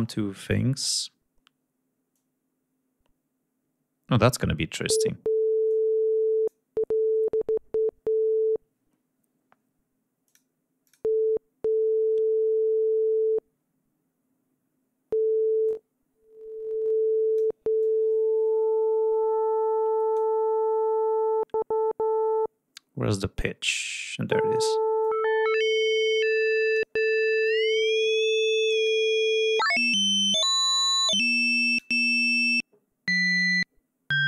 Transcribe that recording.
two things. Oh, that's going to be interesting. Where's the pitch? And there it is.